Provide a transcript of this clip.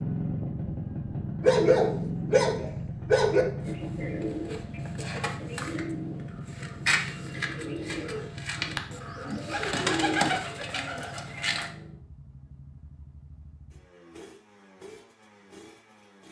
(no speech)